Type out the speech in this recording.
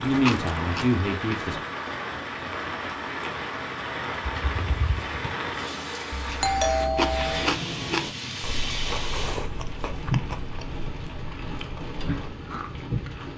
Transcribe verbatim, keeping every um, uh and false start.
In the meantime, I do hate beef.